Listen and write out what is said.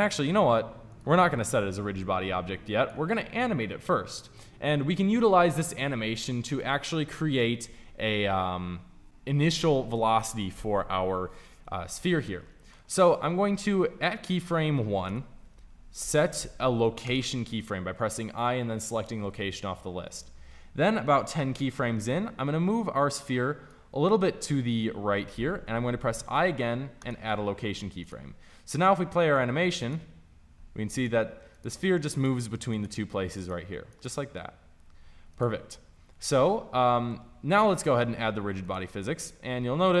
Actually, you know what? We're not going to set it as a rigid body object yet. We're going to animate it first. And we can utilize this animation to actually create a initial velocity for our sphere here. So I'm going to, at keyframe 1, set a location keyframe by pressing I and then selecting location off the list. Then about 10 keyframes in, I'm going to move our sphere a little bit to the right here, and I'm going to press I again and add a location keyframe. So now if we play our animation, we can see that the sphere just moves between the two places right here, just like that. Perfect. So now let's go ahead and add the rigid body physics, and you'll notice